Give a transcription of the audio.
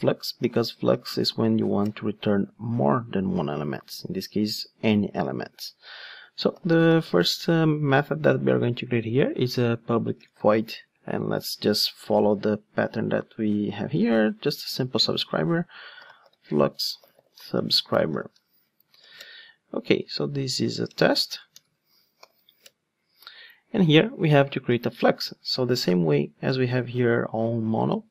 flux, because flux is when you want to return more than one element, in this case any element. So the first method that we are going to create here is a public void, and let's just follow the pattern that we have here. Just a simple subscriber, flux subscriber. Okay, so this is a test, and here we have to create a flux. So the same way as we have here on mono,